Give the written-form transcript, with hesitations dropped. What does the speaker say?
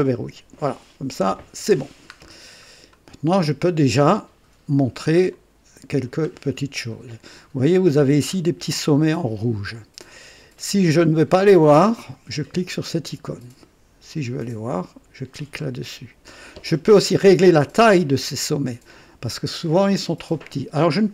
je verrouille. Voilà, comme ça, c'est bon. Maintenant, je peux déjà montrer quelques petites choses. Vous voyez, vous avez ici des petits sommets en rouge. Si je ne veux pas les voir, je clique sur cette icône. Si je veux les voir, je clique là-dessus. Je peux aussi régler la taille de ces sommets, parce que souvent ils sont trop petits. Alors je ne